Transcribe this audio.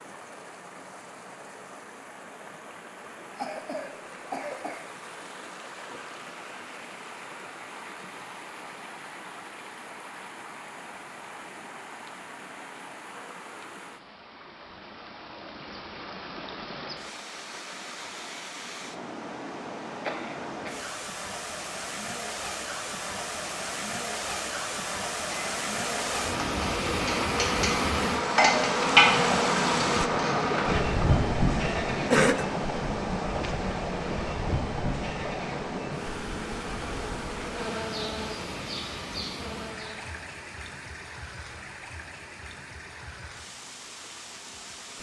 (no speech)